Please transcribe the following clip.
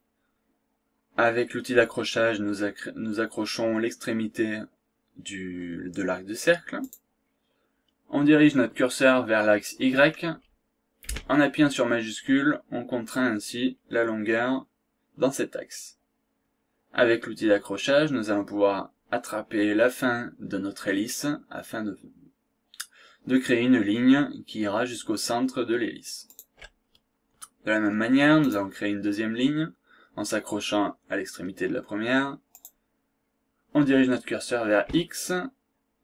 Avec l'outil d'accrochage, nous accrochons l'extrémité de l'arc de cercle. On dirige notre curseur vers l'axe Y. En appuyant sur majuscule, on contraint ainsi la longueur dans cet axe. Avec l'outil d'accrochage, nous allons pouvoir attraper la fin de notre hélice afin de créer une ligne qui ira jusqu'au centre de l'hélice. De la même manière, nous allons créer une deuxième ligne en s'accrochant à l'extrémité de la première. On dirige notre curseur vers X